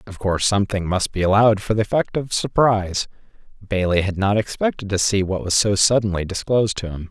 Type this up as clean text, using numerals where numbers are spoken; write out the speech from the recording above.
Of course, something must be allowed for the effect of surprise. Bailey had not expected to see what was so suddenly disclosed to him.